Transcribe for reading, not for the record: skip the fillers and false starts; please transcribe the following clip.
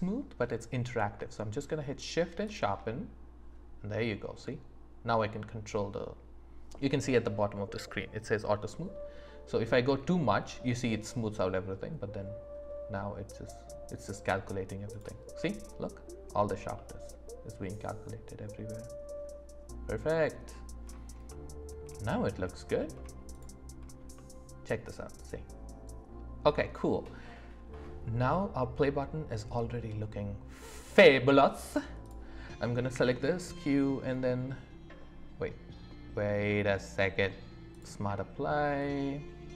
smooth, but it's interactive. So I'm just going to hit Shift and sharpen, and there you go. See, now I can control you can see at the bottom of the screen it says auto smooth. So if I go too much, you see it smooths out everything, but then now it's just calculating everything. See, look, all the sharpness is being calculated everywhere. Perfect. Now it looks good. Check this out. See. Okay, cool. Now our play button is already looking fabulous. I'm gonna select this cue and then wait a second. Smart apply.